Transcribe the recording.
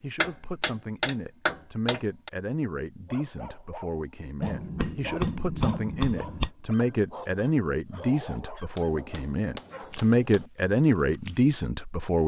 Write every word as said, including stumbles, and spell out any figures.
He should have put something in it to make it, at any rate, decent before we came in. He should have put something in it to make it, at any rate, decent before we came in. To make it, at any rate, decent before we